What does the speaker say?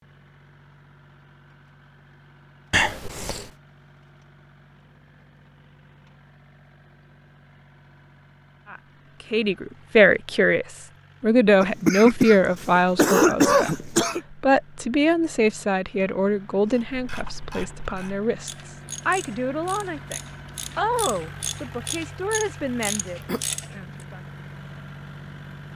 Katie grew very curious. Rigaudot had no fear of files or Rosebud, but to be on the safe side, he had ordered golden handcuffs placed upon their wrists. I could do it alone, I think. Oh, the bookcase door has been mended.